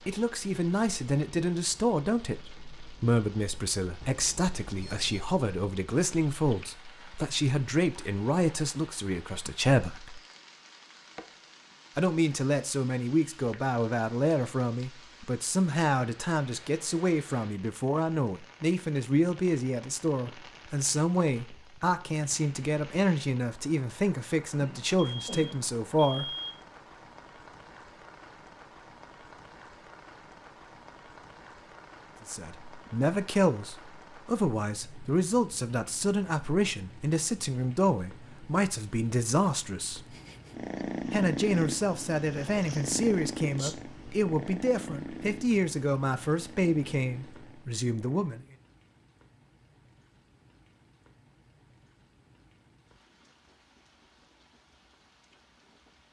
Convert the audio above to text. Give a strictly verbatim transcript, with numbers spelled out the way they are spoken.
It looks even nicer than it did in the store, don't it? Murmured Miss Priscilla, ecstatically as she hovered over the glistening folds that she had draped in riotous luxury across the chairback. I don't mean to let so many weeks go by without a letter from me, but somehow the time just gets away from me before I know it. Nathan is real busy at the store, and some way I can't seem to get up energy enough to even think of fixing up the children to take them so far. It said, never kills. Otherwise, the results of that sudden apparition in the sitting room doorway might have been disastrous. Hannah Jane herself said that if anything serious came up, it would be different. Fifty years ago my first baby came, resumed the woman.